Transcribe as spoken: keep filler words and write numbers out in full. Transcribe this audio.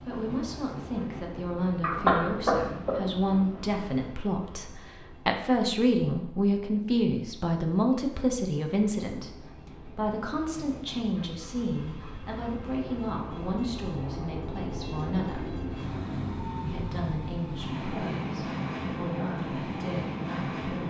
But we must not think that the Orlando Furioso has one definite plot. At first reading, we are confused by the multiplicity of incident, by the constant change of scene, and by the breaking up of one story to make place for another. We had done an English prose, or rather, did not